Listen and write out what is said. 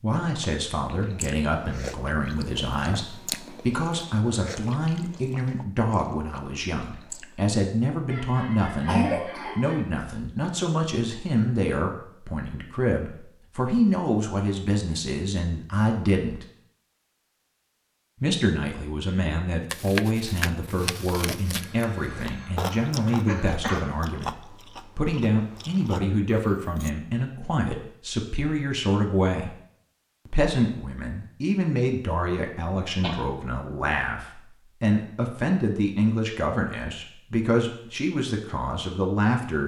"Why," says father, getting up and glaring with his eyes, "because I was a blind, ignorant dog when I was young, as had never been taught nothing, and knowed nothing, not so much as him there," pointing to Crib, "for he knows what his business is, and I didn't." Mr. Knightley was a man that always had the first word in everything, and generally the best of an argument, putting down anybody who differed from him in a quiet, superior sort of way. Peasant women even made Darya Alexandrovna laugh, and offended the English governess because she was the cause of the laughter